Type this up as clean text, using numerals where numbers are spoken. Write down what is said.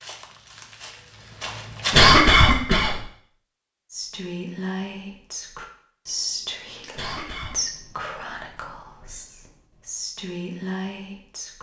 Streetlights Chronicles. Streetlights